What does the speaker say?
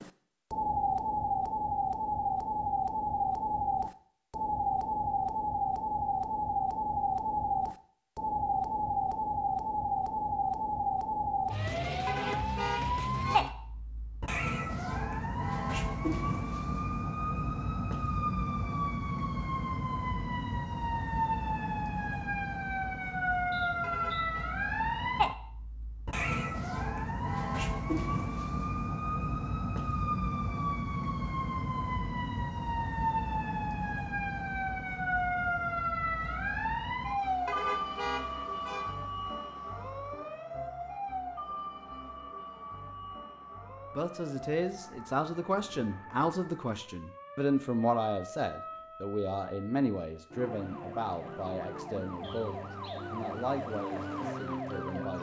But as it is, it's out of the question. Out of the question. Evident from what I have said, that we are in many ways driven about by external causes, and that likewise is driven by